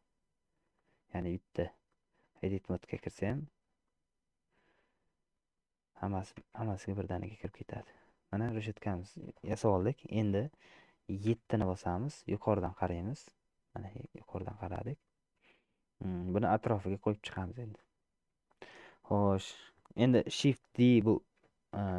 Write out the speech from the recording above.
Ya'ni bitta edit modga kirsam, hammasiga birdaniga kirib ketadi. Mana reshetkamiz yasab oldik. Endi 7 ni bosamiz, yuqoridan qaraymiz. Mana yuqoridan qaradik. Buni atrofiga qo'yib chiqamiz endi. Xo'sh, endi Shift D bu